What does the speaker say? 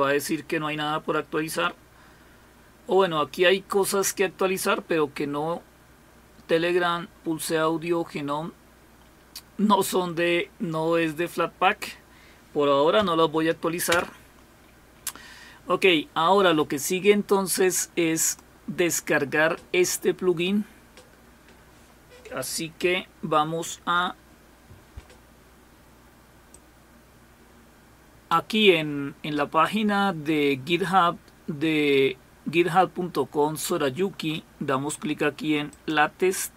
va a decir que no hay nada por actualizar. O bueno, aquí hay cosas que actualizar, pero que no. Telegram, Pulse Audio, Genome no es de Flatpak. Por ahora no los voy a actualizar. Ok, ahora lo que sigue entonces es descargar este plugin. Así que vamos a aquí en la página de GitHub de github.com/Sorayuki, damos clic aquí en Latest